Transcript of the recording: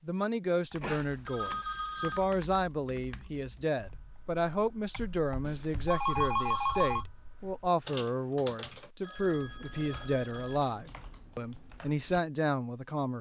The money goes to Bernard Gore. So far as I believe, he is dead. But I hope Mr. Durham, as the executor of the estate, will offer a reward to prove if he is dead or alive. And he sat down with a calmer